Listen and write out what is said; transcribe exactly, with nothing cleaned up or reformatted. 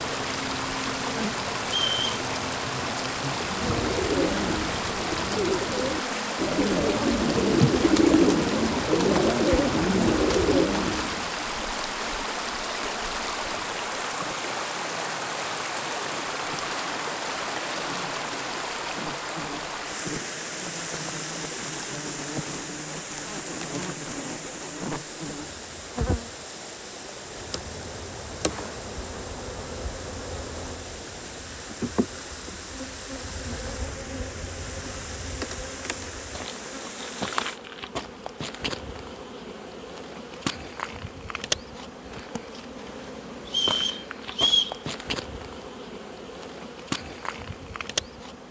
(no speech)